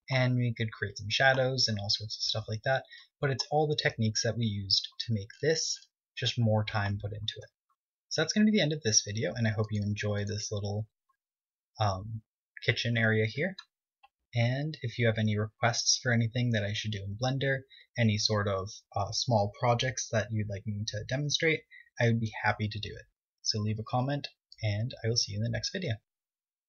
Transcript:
and we could create some shadows and all sorts of stuff like that, but it's all the techniques that we used to make this, just more time put into it. So that's going to be the end of this video, and I hope you enjoy this little kitchen area here. And if you have any requests for anything that I should do in Blender, any sort of small projects that you'd like me to demonstrate, I would be happy to do it. So leave a comment, and I will see you in the next video.